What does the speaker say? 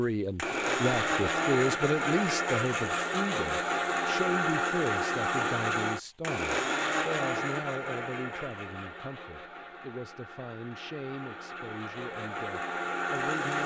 and racked with fears, but at least the hope of freedom shone before us like a guiding star, whereas now, although we traveled in comfort, it was to find shame, exposure, and death awaiting